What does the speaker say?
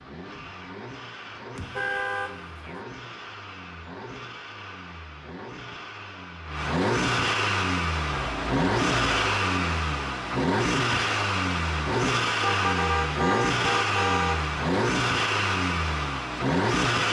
(no speech)